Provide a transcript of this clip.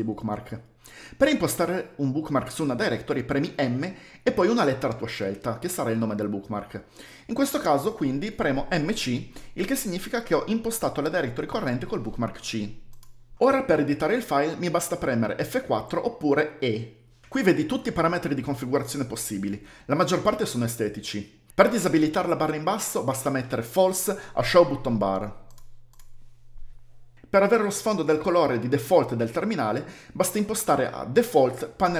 bookmark. Per impostare un bookmark su una directory premi M e poi una lettera a tua scelta, che sarà il nome del bookmark. In questo caso quindi premo MC, il che significa che ho impostato la directory corrente col bookmark C. Ora per editare il file mi basta premere F4 oppure E. Qui vedi tutti i parametri di configurazione possibili, la maggior parte sono estetici. Per disabilitare la barra in basso basta mettere False a Show Button Bar. Per avere lo sfondo del colore di default del terminale basta impostare a Default Panel